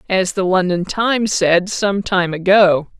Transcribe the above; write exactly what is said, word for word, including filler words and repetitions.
as the London Times said some time ago.